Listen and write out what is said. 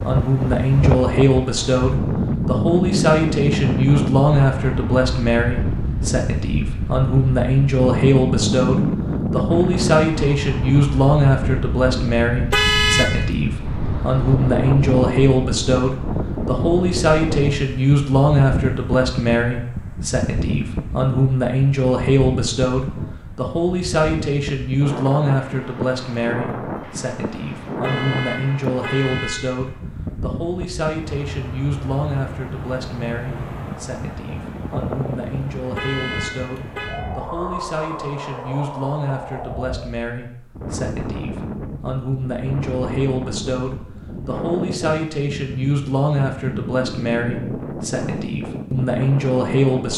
on whom the angel hail bestowed, the holy salutation used long after to blessed Mary, second Eve, on whom the angel hail bestowed, the holy salutation used long after to blessed Mary, second Eve, on whom the angel hail bestowed, the holy salutation used long after to blessed Mary, second Eve, on whom the angel hail bestowed, the holy salutation used long after to blessed Mary, second Eve, on whom the angel hail bestowed, the holy salutation used long after to blessed Mary, second Eve, on whom the angel hail bestowed, the holy salutation used long after to blessed Mary, second Eve, on whom the angel hail bestowed, the holy salutation used long after to blessed Mary, second Eve, whom the angel hail bestowed.